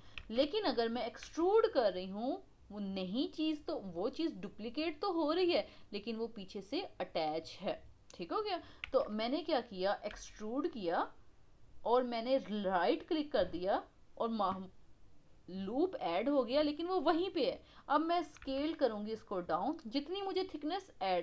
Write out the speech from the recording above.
लेकिन अगर मैं एक्सट्रूड कर रही हूँ वो नई चीज़, तो वो चीज़ डुप्लीकेट तो हो रही है लेकिन वो पीछे से अटैच है। ठीक हो गया। तो मैंने क्या किया, एक्सट्रूड किया और मैंने राइट क्लिक कर दिया और लूप ऐड हो गया, लेकिन वो वहीं पे है। अब मैं स्केल करूँगी इसको डाउन, जितनी मुझे थिकनेस ऐड